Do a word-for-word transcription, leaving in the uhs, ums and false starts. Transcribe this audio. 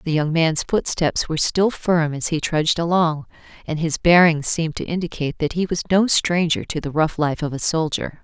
The young man's footsteps were still firm as he trudged along, and his bearings seemed to indicate that he was no stranger to the rough life of a soldier.